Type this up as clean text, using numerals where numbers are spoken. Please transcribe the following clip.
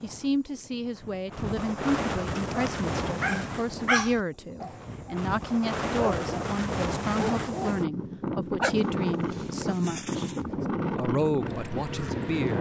He seemed to see his way to living comfortably in Christminster in the course of a year or two, and knocking at the doors of one of those strongholds of learning of which he had dreamed so much. A rogue but watches fear